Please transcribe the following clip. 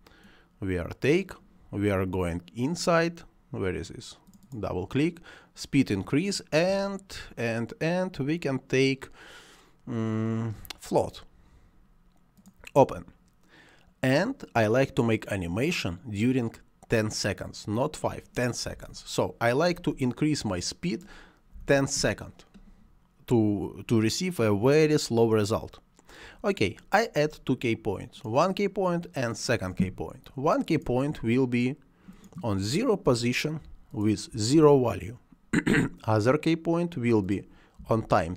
We are take, we are going inside. Where is this? Double click, speed increase, and we can take float. Open. And I like to make animation during 10 seconds, not 5, 10 seconds. So I like to increase my speed 10 seconds to receive a very slow result. Okay, I add 2k points, 1k point and 2k point. 1k point will be on 0 position with 0 value. Other k point will be on time